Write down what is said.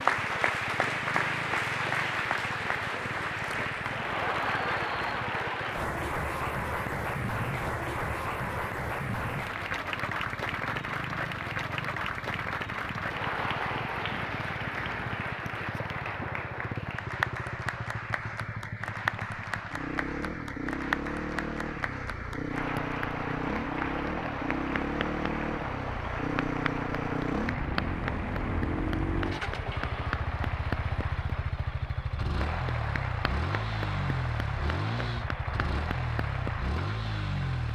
(no speech)